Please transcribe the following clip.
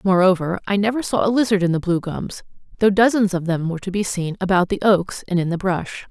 Moreover, I never saw a lizard in the blue gums, though dozens of them were to be seen about the oaks and in the brush.